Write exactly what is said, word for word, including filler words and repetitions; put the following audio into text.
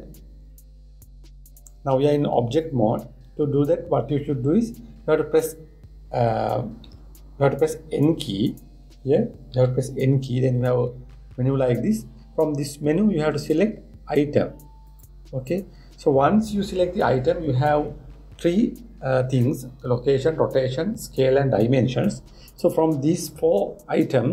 Now we are in object mode. To do that, what you should do is you have to press uh, you have to press N key. Yeah, you have to press N key. Then you have a menu like this. From this menu, you have to select item. Okay. So once you select the item, you have three uh, things: location, rotation, scale, and dimensions. So from these four items,